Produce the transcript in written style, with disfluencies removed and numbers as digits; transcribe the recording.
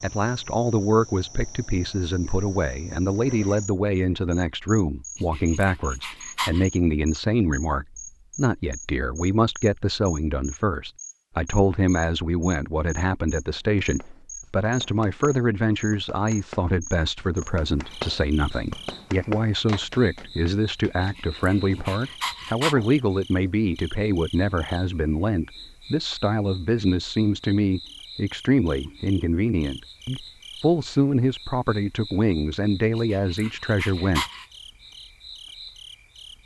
At last all the work was picked to pieces and put away, and the lady led the way into the next room, walking backwards, and making the insane remark, "Not yet, dear, we must get the sewing done first." I told him as we went what had happened at the station, but as to my further adventures, I thought it best for the present to say nothing. Yet why so strict? Is this to act a friendly part? However legal it may be to pay what never has been lent, this style of business seems to me extremely inconvenient. Full soon his property took wings, and daily as each treasure went,